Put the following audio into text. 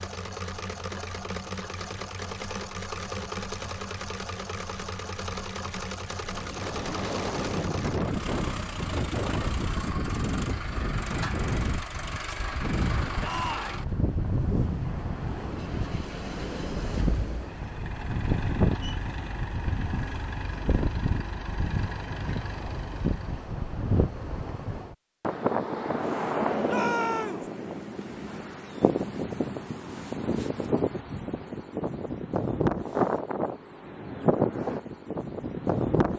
(no speech)